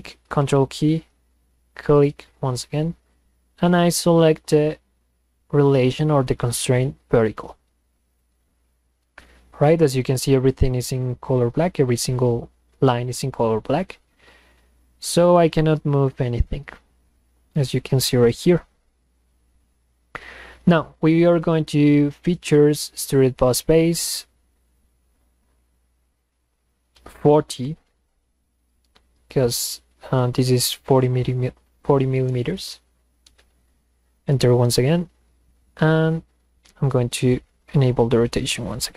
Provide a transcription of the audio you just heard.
Ctrl key, click once again, and I select the relation or the constraint vertical. Right, as you can see, everything is in color black, every single line is in color black, so I cannot move anything, as you can see right here. Now we are going to features, stirred bus base 40, because this is 40 millimeters. Enter once again, and I'm going to enable the rotation once again.